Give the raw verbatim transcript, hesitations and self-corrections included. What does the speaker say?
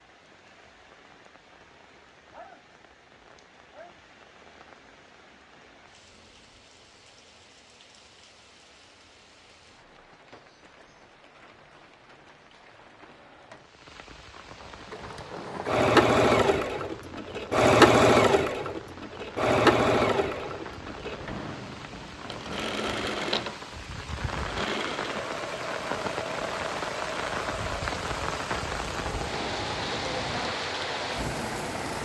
(no speech)